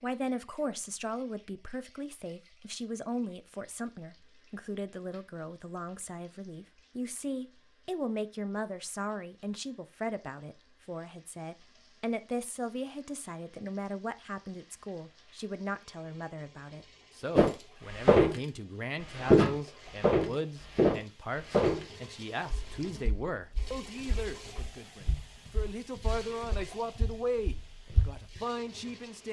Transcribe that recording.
Why then, of course, Estralla would be perfectly safe if she was only at Fort Sumter, concluded the little girl with a long sigh of relief. You see, it will make your mother sorry, and she will fret about it, Flora had said, and at this Sylvia had decided that no matter what happened at school, she would not tell her mother about it. So, whenever they came to grand castles and woods and parks, and she asked whose they were. Don't either, said Goodwin. For a little farther on, I swapped it away and got a fine sheep instead.